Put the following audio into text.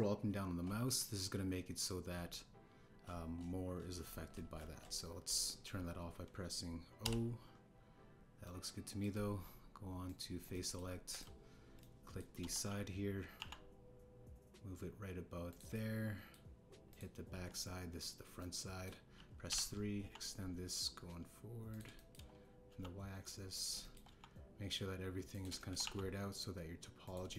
up and down on the mouse, this is going to make it so that more is affected by that. So let's turn that off by pressing O. That looks good to me though. Go on to face select, click the side here, move it right about there, hit the back side, this is the front side, press 3, extend this going forward from the y-axis. Make sure that everything is kind of squared out so that your topology